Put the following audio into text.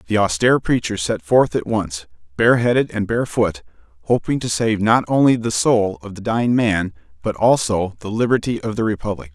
The austere preacher set forth at once, bareheaded and barefoot, hoping to save not only the soul of the dying man, but also the liberty of the Republic.